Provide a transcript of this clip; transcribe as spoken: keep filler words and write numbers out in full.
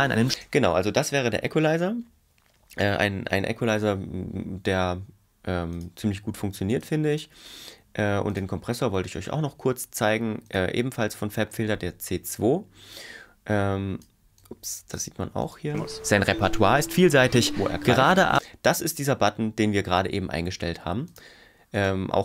an einem... Genau, also das wäre der Equalizer. Äh, ein, ein Equalizer, der ähm, ziemlich gut funktioniert, finde ich. Äh, und den Kompressor wollte ich euch auch noch kurz zeigen. Äh, ebenfalls von Fabfilter, der C zwei. Ähm, ups, das sieht man auch hier. Sein Repertoire ist vielseitig. Gerade das ist dieser Button, den wir gerade eben eingestellt haben. Ähm, auch